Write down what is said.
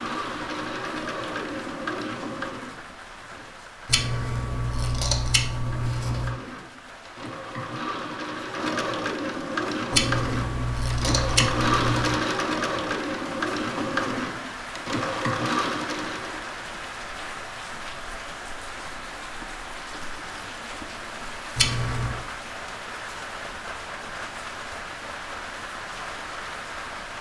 (no speech)